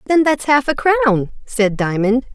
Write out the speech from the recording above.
"Then that's half a crown," said Diamond.